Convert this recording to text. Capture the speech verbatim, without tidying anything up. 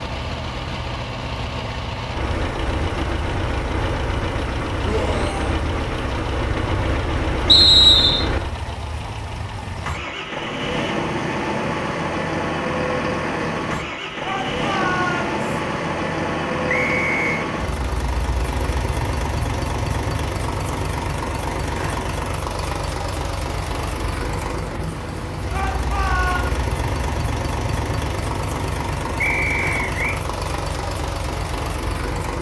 (no speech)